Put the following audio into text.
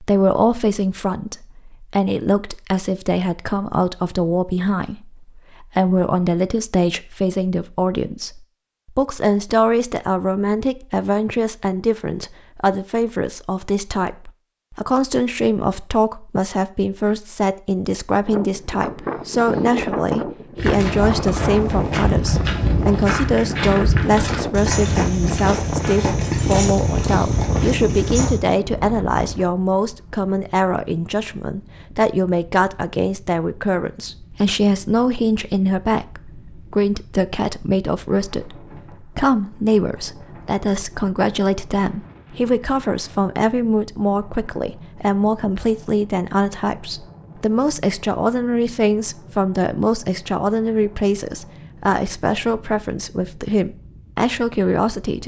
They were all facing front, and it looked as if they had come out of the wall behind, and were on the little stage facing the audience. Books and stories that are romantic, adventurous, and different are the favorites of this type. A constant stream of talk must have been first set in describing this type, so naturally, he enjoys the same from others, and considers those less expressive than himself stiff, formal, or dull. You should begin today to analyze your most common error in judgment that you may guard against their recurrence. And she has no hinge in her back, grinned the cat made of worsted. Come, neighbors, let us congratulate them. He recovers from every mood more quickly and more completely than other types. The most extraordinary things from the most extraordinary places are a special preference with him, actual curiosity to